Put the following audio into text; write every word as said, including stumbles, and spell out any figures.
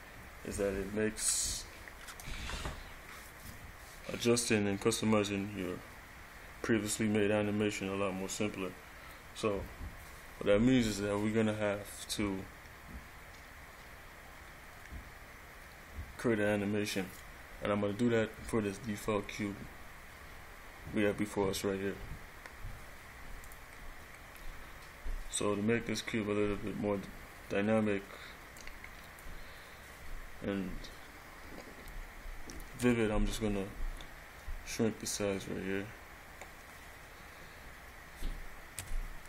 is that it makes adjusting and customizing your previously made animation a lot more simpler. So what that means is that we're gonna have to create an animation, and I'm gonna do that for this default cube we have before us right here. So to make this cube a little bit more dynamic and vivid, I'm just gonna shrink the size right here.